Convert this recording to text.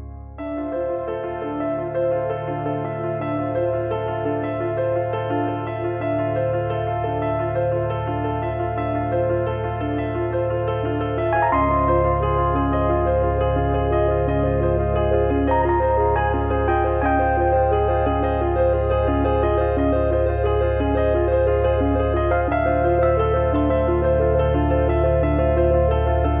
(no speech)